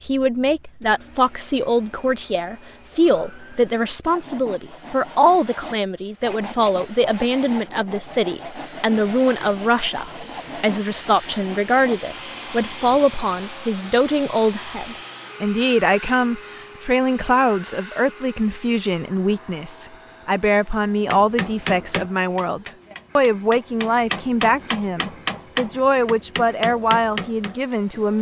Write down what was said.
He would make that foxy old courtier feel that the responsibility for all the calamities that would follow the abandonment of the city and the ruin of Russia, as Rostopchin regarded it, would fall upon his doting old head. Indeed, I come trailing clouds of earthly confusion and weakness. I bear upon me all the defects of my world. The joy of waking life came back to him, the joy which but erewhile he had given to a